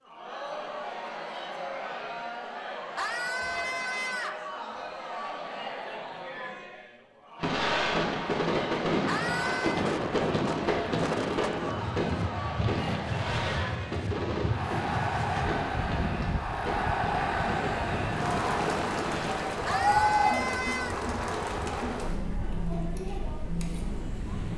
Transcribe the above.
(no speech)